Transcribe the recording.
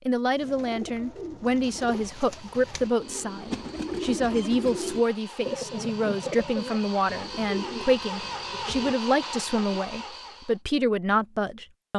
In the light of the lantern, Wendy saw his hook grip the boat's side. She saw his evil, swarthy face as he rose, dripping from the water, and, quaking, she would have liked to swim away, but Peter would not budge.